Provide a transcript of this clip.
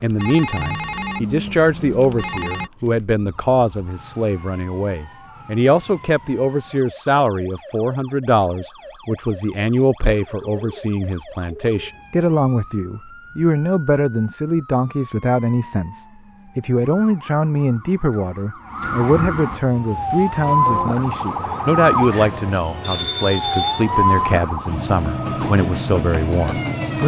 In the meantime, he discharged the overseer who had been the cause of his slave running away, and he also kept the overseer's salary of $400, which was the annual pay for overseeing his plantation. Get along with you. You are no better than silly donkeys without any sense. If you had only drowned me in deeper water, I would have returned with 3 times as many sheep. No doubt you would like to know how the slaves could sleep in their cabins in summer, when it was so very warm.